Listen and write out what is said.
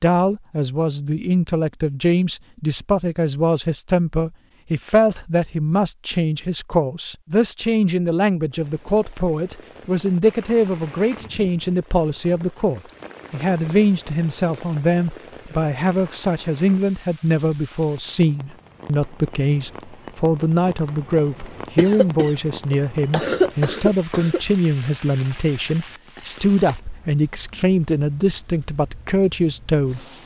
Dull as was the intellect of James, despotic as was his temper, he felt that he must change his course. This change in the language of the court poet was indicative of a great change in the policy of the court. He had avenged himself on them by havoc such as England had never before seen. Not the case, for the Knight of the Grove, hearing voices near him, instead of continuing his lamentation, stood up and exclaimed in a distinct but courteous tone,